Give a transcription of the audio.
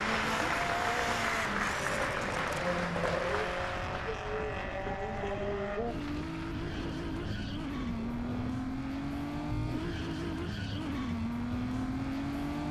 (no speech)